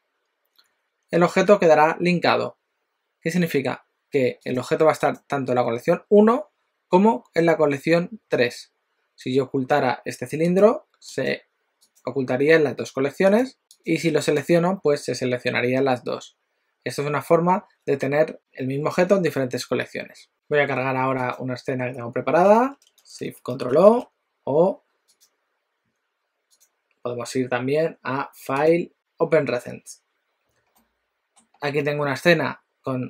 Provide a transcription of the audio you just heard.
el objeto quedará linkado. ¿Qué significa? Que el objeto va a estar tanto en la colección 1 como en la colección 3. Si yo ocultara este cilindro, se ocultaría en las dos colecciones y si lo selecciono, pues se seleccionaría en las dos. Esto es una forma de tener el mismo objeto en diferentes colecciones. Voy a cargar ahora una escena que tengo preparada, Shift Control O, o podemos ir también a File, Open Recents. Aquí tengo una escena con